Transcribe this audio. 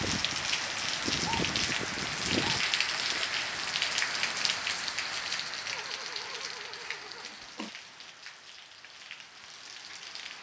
(no speech)